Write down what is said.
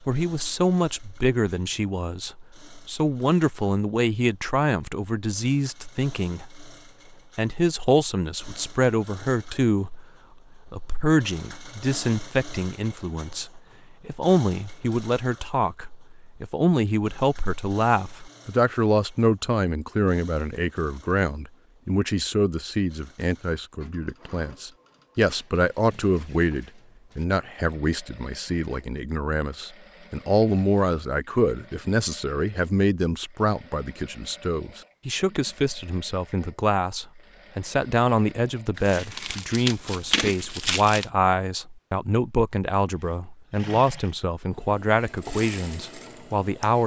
for he was so much bigger than she was, so wonderful in the way he had triumphed over diseased thinking. And his wholesomeness would spread over her too, a purging, disinfecting influence. If only he would let her talk, if only he would help her to laugh. The doctor lost no time in clearing about an acre of ground, in which he sowed the seeds of anti-scorbutic plants. Yes, but I ought to have waited, and not have wasted my seed like an ignoramus, and all the more as I could, if necessary, have made them sprout by the kitchen stoves. He shook his fist at himself in the glass, and sat down on the edge of the bed to dream for a space with wide eyes, about notebook and algebra, and lost himself in quadratic equations, while the hours